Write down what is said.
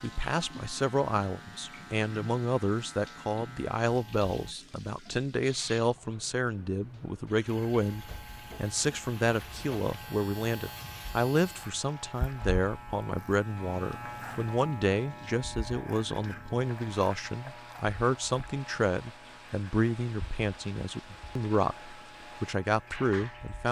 We passed by several islands, and among others that called the Isle of Bells, about 10 days' sail from Serendib with a regular wind, and 6 from that of Kela, where we landed. I lived for some time there upon my bread and water, when one day, just as it was on the point of exhaustion, I heard something tread, and breathing or panting as it was on the rock, which I got through, and found